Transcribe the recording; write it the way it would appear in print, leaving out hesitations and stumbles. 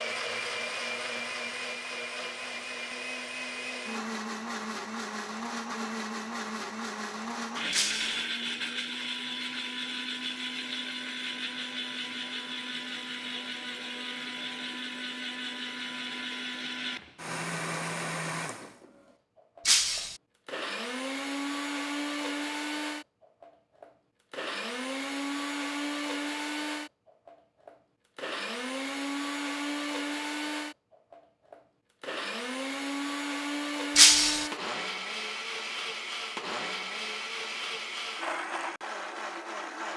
(no speech)